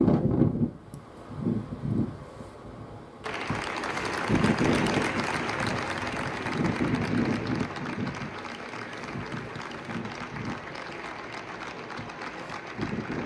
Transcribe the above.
(no speech)